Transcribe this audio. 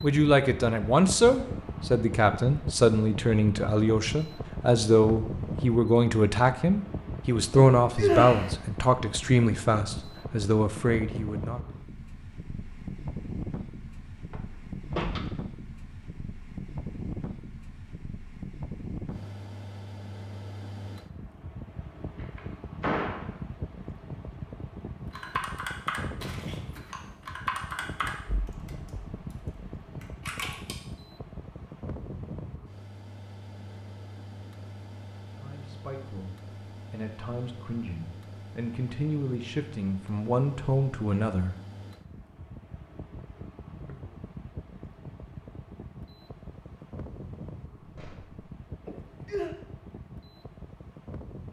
"Would you like it done at once, sir?" said the captain, suddenly turning to Alyosha, as though he were going to attack him. He was thrown off his balance and talked extremely fast, as though afraid he would not. Spiteful, and at times cringing, and continually shifting from one tone to another.